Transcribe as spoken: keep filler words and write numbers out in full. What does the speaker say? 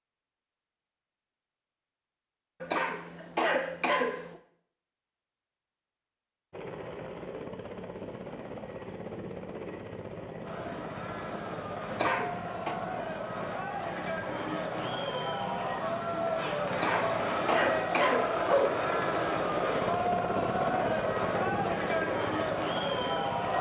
(no speech)